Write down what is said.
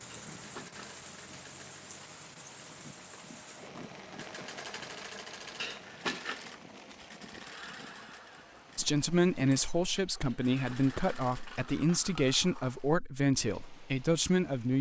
This gentleman and his whole ship's company had been cut off at the instigation of Ort Vantyle, a Dutchman of New